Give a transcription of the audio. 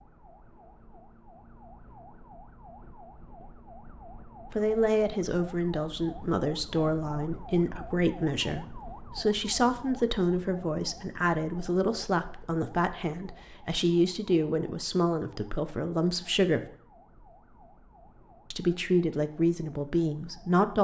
For they lay at his overindulgent mother's door-line in a great measure. So she softened the tone of her voice and added, with a little slap on the fat hand, as she used to do when it was small enough to pilfer lumps of sugar, to be treated like reasonable beings, not